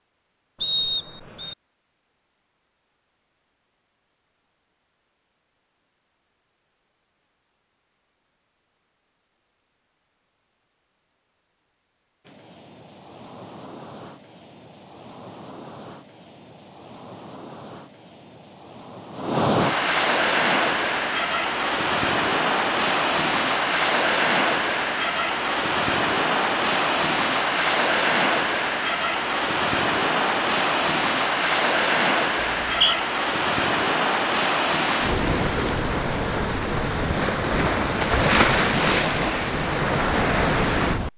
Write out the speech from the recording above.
(no speech)